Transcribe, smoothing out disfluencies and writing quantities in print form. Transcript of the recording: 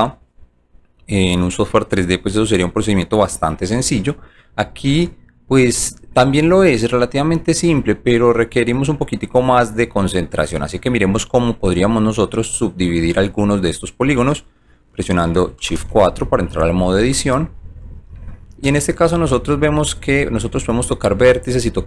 en un software 3D, pues eso sería un procedimiento bastante sencillo. Aquí pues también lo es relativamente simple, pero requerimos un poquitico más de concentración. Así que miremos cómo podríamos nosotros subdividir algunos de estos polígonos presionando Shift 4 para entrar al modo de edición. Y en este caso nosotros vemos que nosotros podemos tocar vértices y tocar